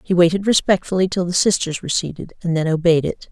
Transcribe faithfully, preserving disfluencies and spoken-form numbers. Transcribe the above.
He waited respectfully till the sisters were seated, and then obeyed it.